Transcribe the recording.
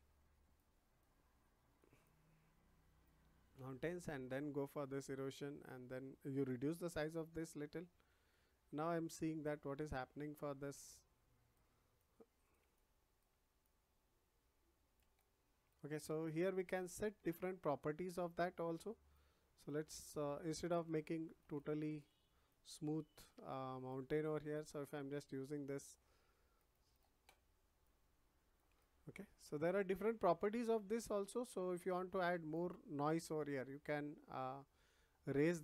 mountains and then go for this erosion, and then you reduce the size of this little. Now I'm seeing that what is happening for this. Okay, so here we can set different properties of that also. So let's instead of making totally smooth mountain over here, so if I'm just using this. Okay, so there are different properties of this also. So if you want to add more noise over here, you can raise